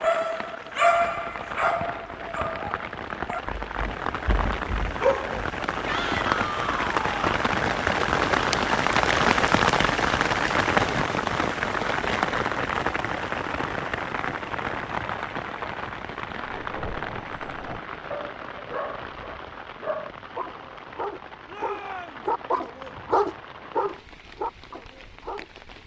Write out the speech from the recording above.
(no speech)